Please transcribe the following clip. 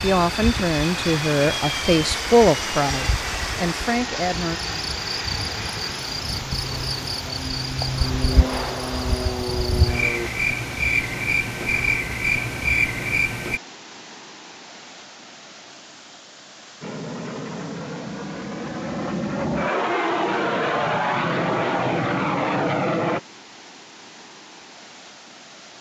She often turned to her a face full of pride, and frank admiration.